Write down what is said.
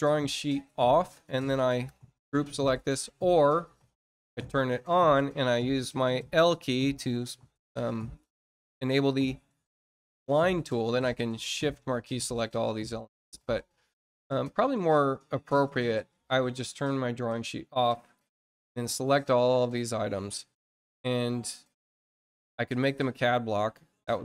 drawing sheet off and then I group select this, or I turn it on and I use my L key to enable the line tool. Then I can shift marquee select all these elements. But probably more appropriate, I would just turn my drawing sheet off and select all of these items, and I could make them a CAD block.